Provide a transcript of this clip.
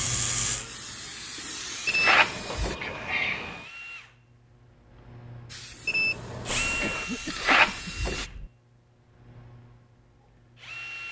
(no speech)